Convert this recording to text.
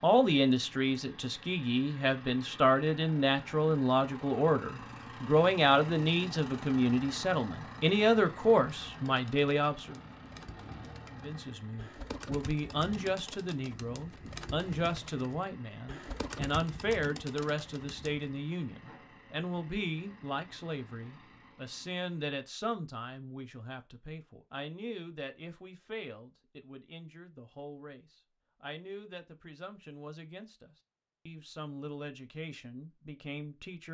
All the industries at Tuskegee have been started in natural and logical order, growing out of the needs of a community settlement. Any other course, my daily observation convinces me, will be unjust to the Negro, unjust to the white man, and unfair to the rest of the state in the Union, and will be, like slavery, a sin that at some time we shall have to pay for. I knew that if we failed, it would injure the whole race. I knew that the presumption was against us. Some little education became teacher